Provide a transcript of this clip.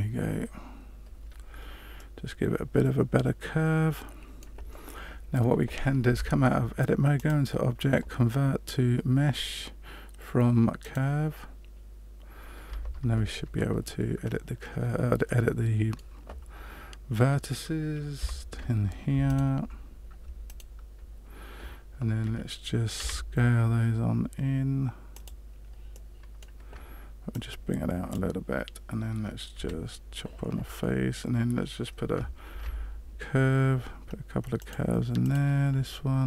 There you go. Just give it a bit of a better curve. Now what we can do is come out of edit mode, go into object, convert to mesh from curve. Now we should be able to edit the curve, edit the vertices in here, and then let's just scale those on in. We'll just bring it out a little bit, and then let's just chop on the face, and then let's just put a curve, put a couple of curves in there. This one.